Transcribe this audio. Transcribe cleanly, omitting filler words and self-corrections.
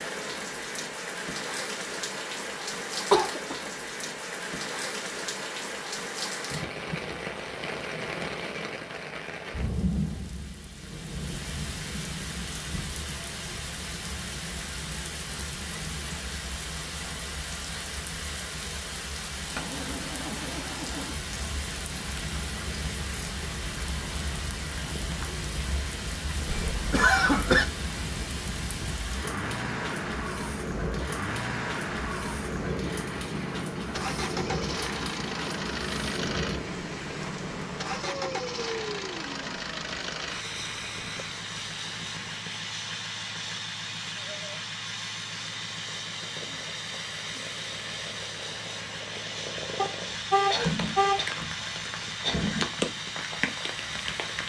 (no speech)